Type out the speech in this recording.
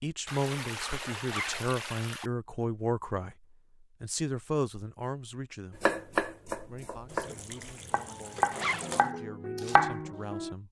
Each moment they expect to hear the terrifying Iroquois war cry and see their foes within arm's reach of them. Many foxes and movement year made no attempt to rouse him.